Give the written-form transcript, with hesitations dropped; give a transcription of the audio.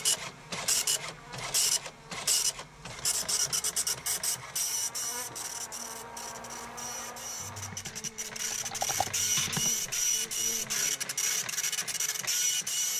(no speech)